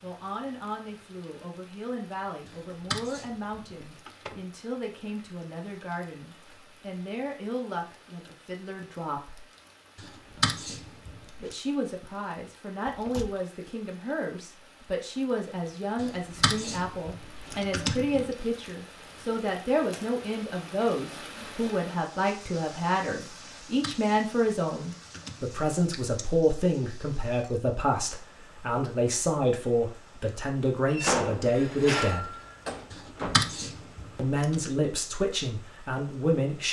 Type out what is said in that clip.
So on they flew, over hill and valley, over moor and mountain, until they came to another garden, and there ill luck let the fiddler drop. But she was a prize, for not only was the kingdom hers, but she was as young as a spring apple, and as pretty as a pitcher, so that there was no end of those who would have liked to have had her, each man for his own. The present was a poor thing compared with the past, and they sighed for the tender grace of a day that is dead. Men's lips twitching, and women